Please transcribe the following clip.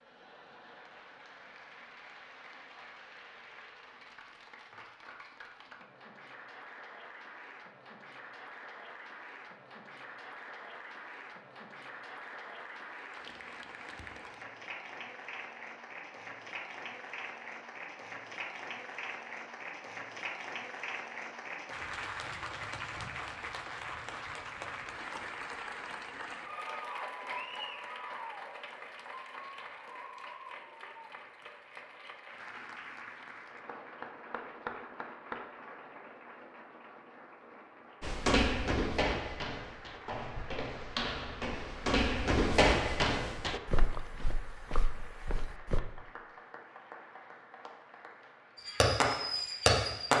(no speech)